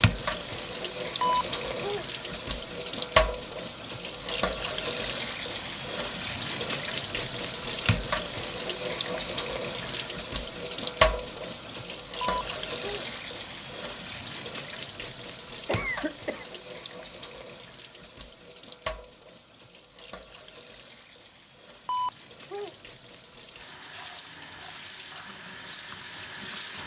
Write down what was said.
(no speech)